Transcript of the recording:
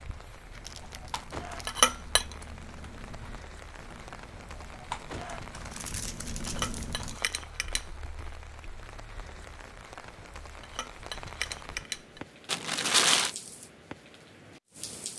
(no speech)